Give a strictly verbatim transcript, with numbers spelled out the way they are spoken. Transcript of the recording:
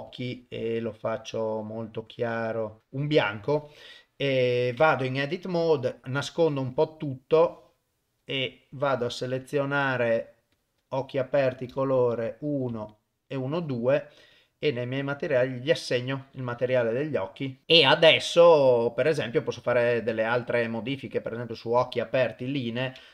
occhi e lo faccio molto chiaro, un bianco, e vado in edit mode, nascondo un po' tutto e vado a selezionare occhi aperti colore uno e uno due e nei miei materiali gli assegno il materiale degli occhi. E adesso per esempio posso fare delle altre modifiche, per esempio su occhi aperti linee